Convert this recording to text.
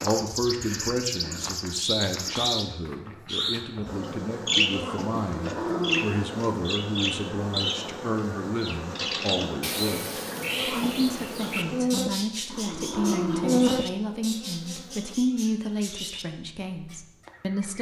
All the first impressions of his sad childhood were intimately connected with the mine where his mother, who was obliged to earn her living, always worked. Even took the hint and managed to let it be known to his play-loving king that he knew the latest French games.